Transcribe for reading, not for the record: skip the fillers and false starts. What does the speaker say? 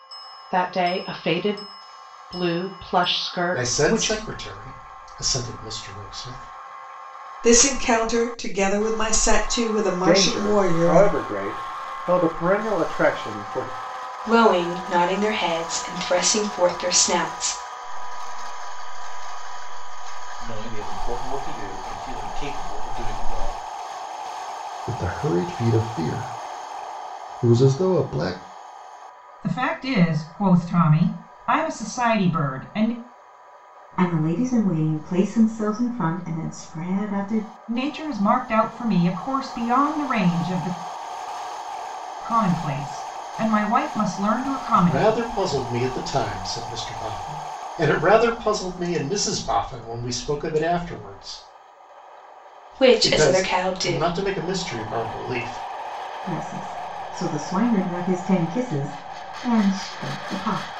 That day, a faded blue plush skirt. I said secretary, assented Mr. Rokesmith. This encounter, together with my set to with a Martian warrior, however great, held a perennial attraction for rowing, nodding their heads, and thrusting forth their snouts. Knowing they have important work to do and feeling capable of doing it well. With the hurried feet of fear, it was as though a black... The fact is, quoth Tommy, I'm a society bird, and the ladies-in-waiting place themselves in front and then spread out their... Nature has marked out for me a course beyond the range of the commonplace, and my wife must learn to accommodate. It rather puzzled me at the time, said Mr. Boffin, and it rather puzzled me and Mrs. Boffin when we spoke of it afterwards. Which, as other cattle do. Not to make a mystery of our belief. Yes, so the swineherd got his 10 kisses and stroked the pot.